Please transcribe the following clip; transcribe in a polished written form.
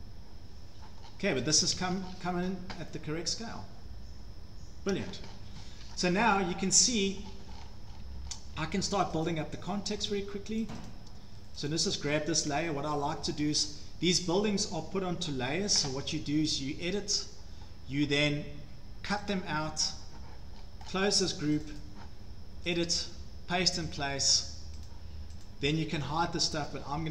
Okay, but this has come in at the correct scale. Brilliant. So now you can see I can start building up the context very quickly. So let's just grab this layer. What I like to do is these buildings are put onto layers. So what you do is you edit, you then cut them out, close this group, edit, paste in place. Then you can hide the stuff, but I'm going